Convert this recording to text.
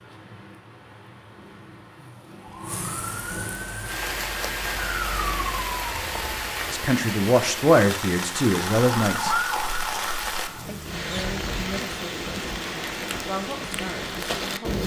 This country to wash squires' beards too, as well as knights. Well, what